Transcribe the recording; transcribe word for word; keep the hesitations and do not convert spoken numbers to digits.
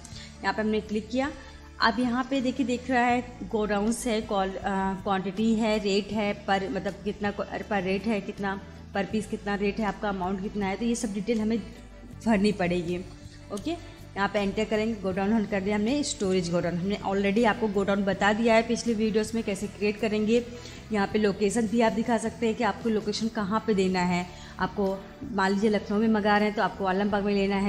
यहाँ पे हमने क्लिक किया। अब यहाँ पे देखिए दिख रहा है गोडाउंस है, क्वांटिटी है, रेट है, पर मतलब कितना पर रेट है, कितना पर पीस कितना रेट है, आपका अमाउंट कितना है, तो ये सब डिटेल हमें भरनी पड़ेगी। ओके, यहाँ पे एंटर करेंगे। गोडाउन हम कर दिया हमने, स्टोरेज गोडाउन हमने ऑलरेडी आपको गोडाउन बता दिया है पिछले वीडियोस में कैसे क्रिएट करेंगे। यहाँ पे लोकेशन भी आप दिखा सकते हैं कि आपको लोकेशन कहाँ पे देना है। आपको मान लीजिए लखनऊ में मंगा रहे हैं तो आपको आलमबाग में लेना है,